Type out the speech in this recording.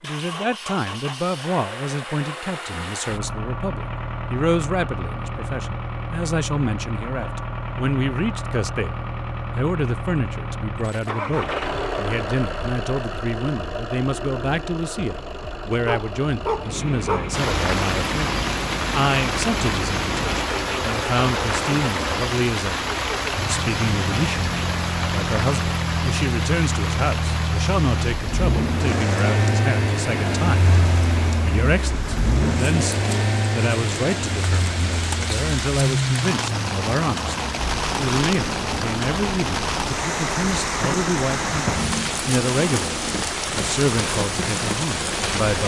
It was at that time that Bavois was appointed captain in the service of the Republic. He rose rapidly in his profession, as I shall mention hereafter. When we reached Castell, I ordered the furniture to be brought out of the boat. We had dinner, and I told the 3 women that they must go back to Lucia, where I would join them as soon as I had settled all my affairs. I accepted his invitation, and I found Christine as lovely as ever. Speaking of Alicia, like her husband, if she returns to his house, I shall not take the trouble of taking her out of his hands a second time. And Your Excellency then said that I was right to defer my marriage with her until I was convinced of our honesty. The mayor came every evening to keep the chemist's elderly wife company, and at a regular, a servant called Caterina, by